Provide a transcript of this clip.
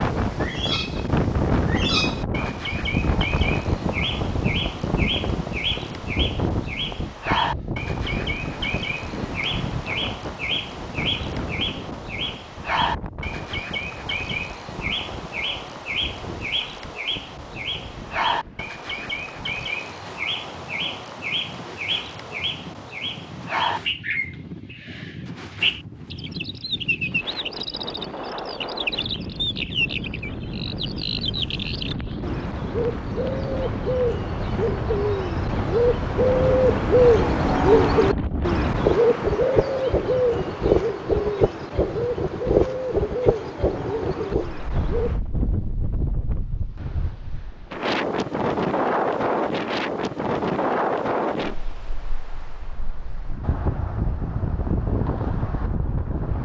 (no speech)